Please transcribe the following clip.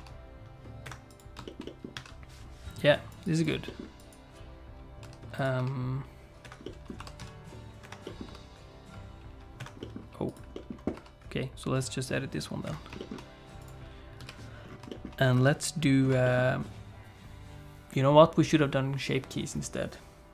Yeah, this is good. Oh. Okay, so let's just edit this one then. And let's do, you know what, we should have done shape keys instead.